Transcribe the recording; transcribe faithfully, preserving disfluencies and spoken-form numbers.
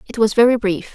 It was very brief.